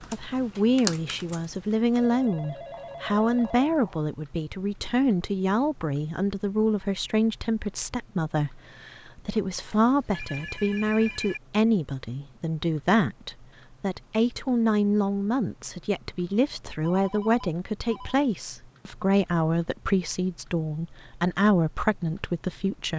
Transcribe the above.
of how weary she was of living alone, how unbearable it would be to return to Yalbury under the rule of her strange tempered stepmother, that it was far better to be married to anybody than do that, that 8 or 9 long months had yet to be lived through ere the wedding could take place. Grey hour that precedes dawn, an hour pregnant with the future.